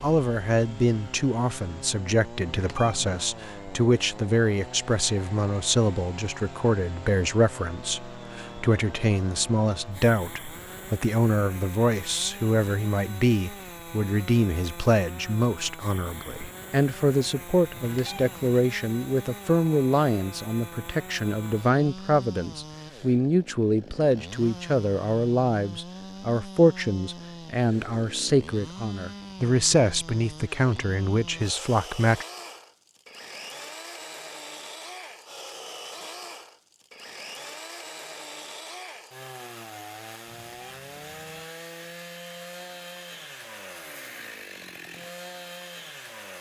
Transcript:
Oliver had been too often subjected to the process to which the very expressive monosyllable just recorded bears reference, to entertain the smallest doubt that the owner of the voice, whoever he might be, would redeem his pledge most honorably. And for the support of this declaration, with a firm reliance on the protection of divine providence, we mutually pledge to each other our lives, our fortunes, and our sacred honor. The recess beneath the counter in which his flock matched